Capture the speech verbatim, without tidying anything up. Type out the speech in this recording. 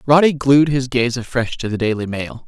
Roddy glued his gaze afresh to the Daily Mail.